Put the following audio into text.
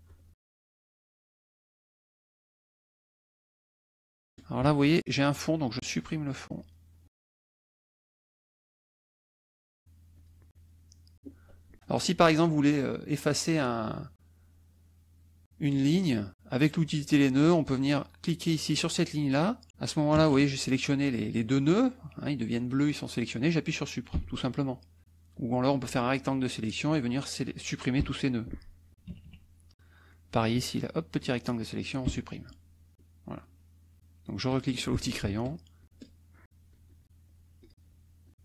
Alors là, vous voyez, j'ai un fond, donc je supprime le fond. Alors si par exemple vous voulez effacer une ligne, avec l'utilité les nœuds, on peut venir cliquer ici sur cette ligne-là. À ce moment-là, vous voyez, j'ai sélectionné les deux nœuds, hein, ils deviennent bleus, ils sont sélectionnés, j'appuie sur Supprimer, tout simplement. Ou alors on peut faire un rectangle de sélection et venir supprimer tous ces nœuds. Pareil ici, là, hop, petit rectangle de sélection, on supprime. Voilà. Donc je reclique sur l'outil crayon.